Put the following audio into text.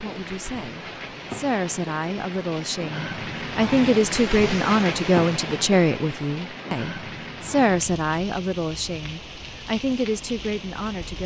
What would you say?" "Sir," said I, a little ashamed, "I think it is too great an honour to go into the chariot with you." "Sir," said I, a little ashamed, "I think it is too great an honour to go